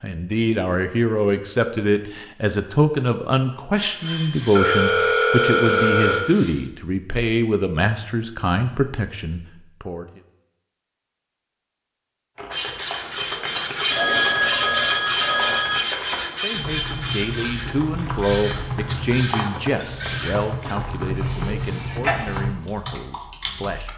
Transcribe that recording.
Indeed, our hero accepted it as a token of unquestioning devotion which it would be his duty to repay with a master's kind protection toward his. They hastened gaily to and fro, exchanging jests well calculated to make an ordinary mortal's flesh